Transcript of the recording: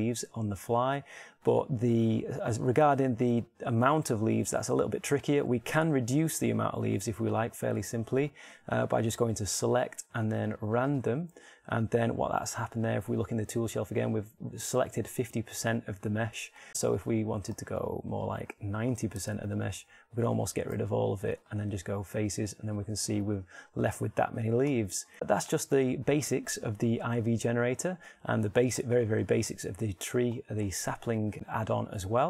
leaves on the fly, but regarding the amount of leaves, that's a little bit trickier. We can reduce the amount of leaves if we like, fairly simply, by just going to select and then random. And then what that's happened there, if we look in the tool shelf again, we've selected 50% of the mesh. So if we wanted to go more like 90% of the mesh, we could almost get rid of all of it and then just go faces, and then we can see we're left with that many leaves. But that's just the basics of the Ivy generator and the very, very basics of the tree, the sapling add-on as well.